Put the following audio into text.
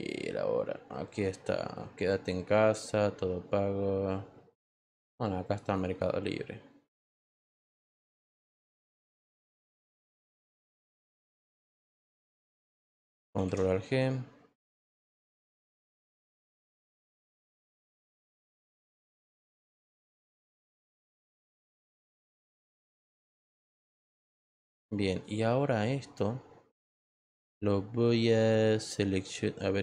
Y la hora. Aquí está. Quédate en casa, todo pago. Bueno, acá está Mercado Libre. Control G. Bien, y ahora esto lo voy a seleccionar. A ver.